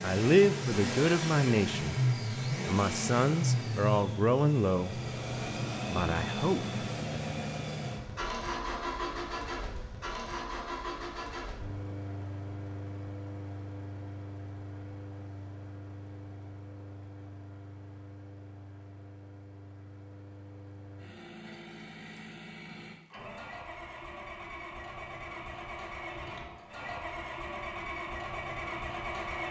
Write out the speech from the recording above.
I live for the good of my nation, and my sons are all growing low, but I hope.